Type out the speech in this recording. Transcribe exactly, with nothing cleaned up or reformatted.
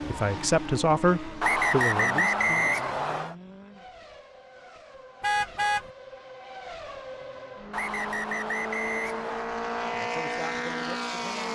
If I accept his offer, it will at least be...